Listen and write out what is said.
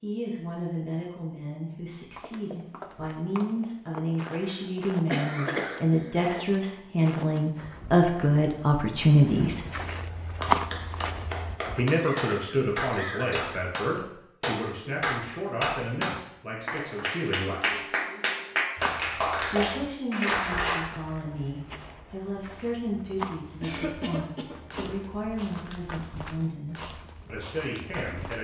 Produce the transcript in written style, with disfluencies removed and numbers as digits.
He is one of the medical men who succeed by means of an ingratiating manner and the dexterous handling of good opportunities. He never could have stood upon his legs, that Bert. He would have snapped them short off in a minute, like sticks of sealing wax. The affliction which has befallen me has left certain duties to be performed that require my presence in London. A steady hand had